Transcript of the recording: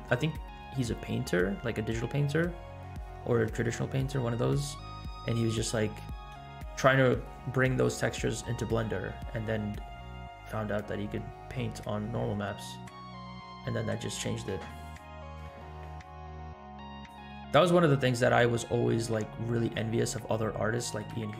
I think he's a painter, like a digital painter or a traditional painter, one of those. And he was just like trying to bring those textures into Blender, and then found out that he could paint on normal maps, and then that just changed it. That was one of the things that I was always like really envious of other artists like Ian